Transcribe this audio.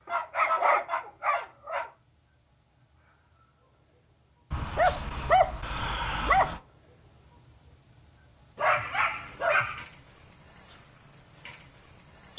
(no speech)